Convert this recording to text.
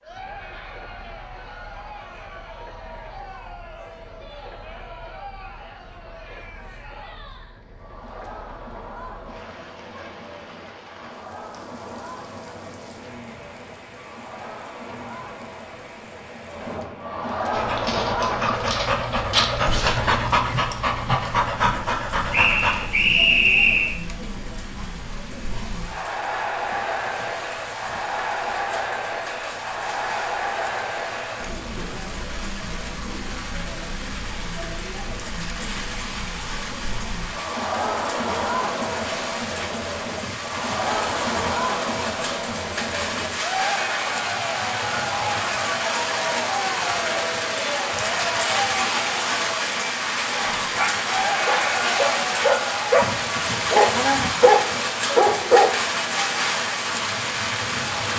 (no speech)